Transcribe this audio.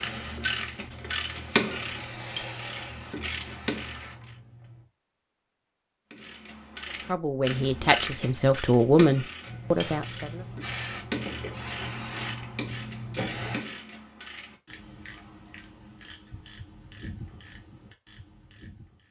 Trouble when he attaches himself to a woman. What about 7?